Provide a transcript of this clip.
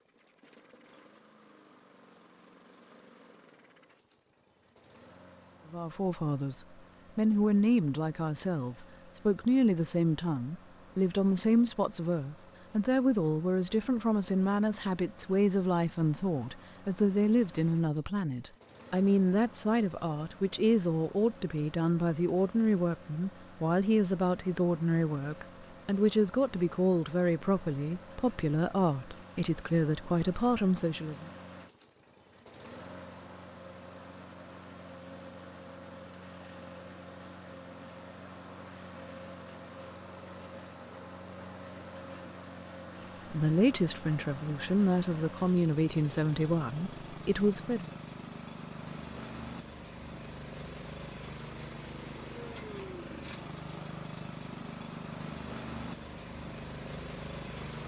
Of our forefathers, men who were named like ourselves, spoke nearly the same tongue, lived on the same spots of earth, and therewithal were as different from us in manners, habits, ways of life and thought, as though they lived in another planet. I mean that side of art which is or ought to be done by the ordinary workman while he is about his ordinary work, and which has got to be called very properly popular art. It is clear that quite apart from socialism, the latest French Revolution, that of the Commune of 1871, it was federal.